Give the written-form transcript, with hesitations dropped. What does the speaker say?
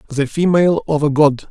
the female of a god.